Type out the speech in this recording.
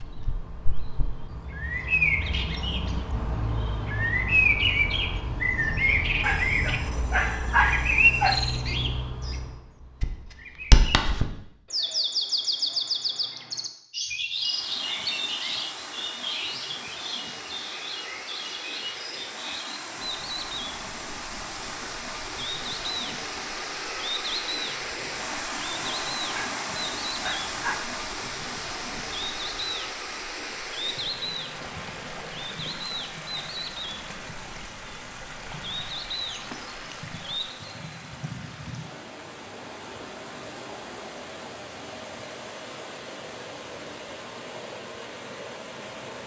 (no speech)